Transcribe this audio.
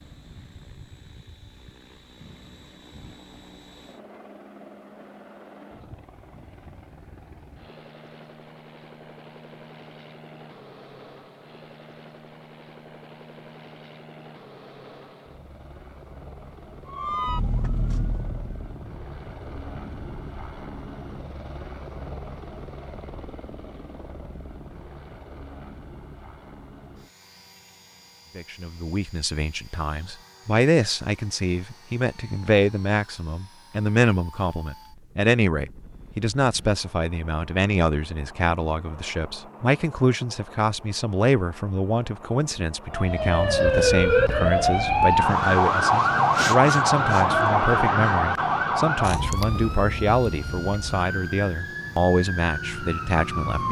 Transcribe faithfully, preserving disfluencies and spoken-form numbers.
Of the weakness of ancient times. By this, I conceive, he meant to convey the maximum and the minimum complement. At any rate, he does not specify the amount of any others in his catalogue of the ships. My conclusions have cost me some labor from the want of coincidence between accounts of the same occurrences by different eyewitnesses, arising sometimes from imperfect memory, sometimes from undue partiality for one side or the other, always a match for the detachment left